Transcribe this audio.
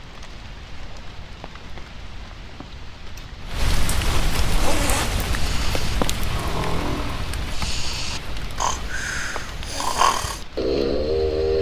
(no speech)